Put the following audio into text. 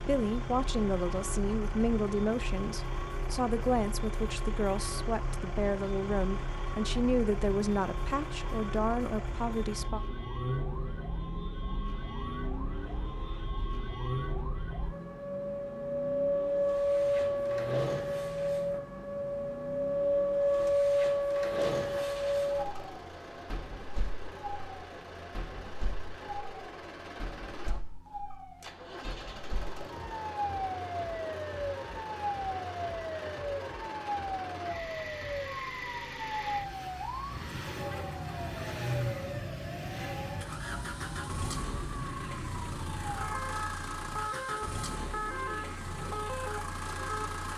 Billy, watching the little scene with mingled emotions, saw the glance with which the girl swept the bare little room, and she knew that there was not a patch or darn or poverty spot.